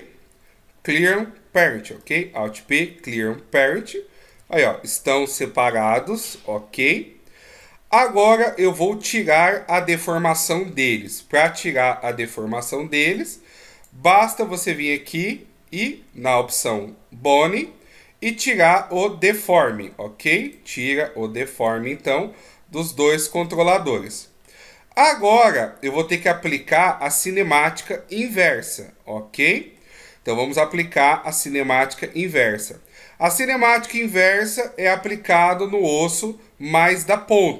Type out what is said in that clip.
clear and parent, ok? Alt P, clear and parent. Aí, ó, estão separados, ok? Agora eu vou tirar a deformação deles. Para tirar a deformação deles, basta você vir aqui e na opção Bone e tirar o deforme, ok? Tira o deforme, então, dos dois controladores. Agora, eu vou ter que aplicar a cinemática inversa, ok? Então, vamos aplicar a cinemática inversa. A cinemática inversa é aplicada no osso mais da ponta.